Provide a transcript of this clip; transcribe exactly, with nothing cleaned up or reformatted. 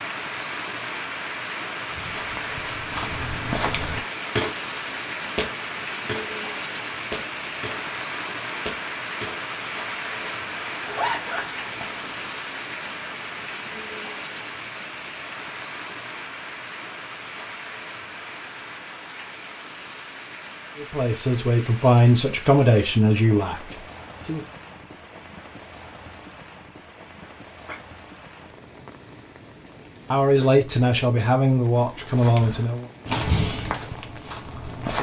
Places where you can find such accommodation as you lack. Hours later, and I shall be having the watch come along to know what